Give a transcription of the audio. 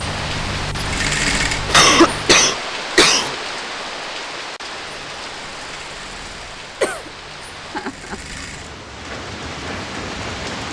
(no speech)